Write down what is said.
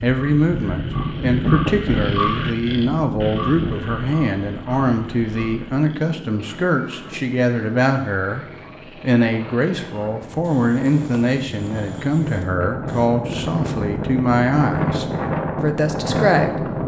every movement, and particularly the novel droop of her hand and arm to the unaccustomed skirts she gathered about her, in a graceful forward inclination that had come to her, called softly to my eyes. Thus described.